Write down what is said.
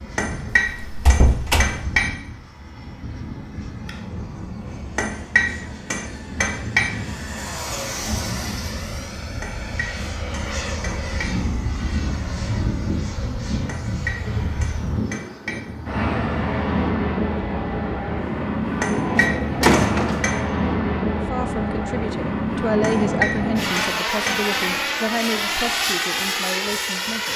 To allay his apprehensions of the possibility that I may be prosecuted into my relation's measures.